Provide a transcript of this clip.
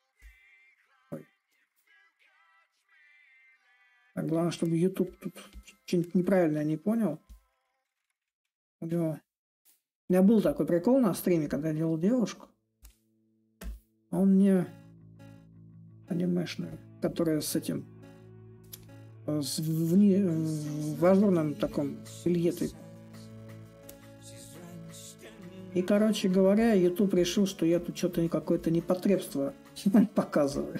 Так, главное, чтобы YouTube тут что-нибудь неправильное не понял. У меня был такой прикол на стриме, когда я делал девушку. Он мне анимешную, которая с этим в ажурном таком белье. И, короче говоря, YouTube решил, что я тут что-то какое-то непотребство показываю.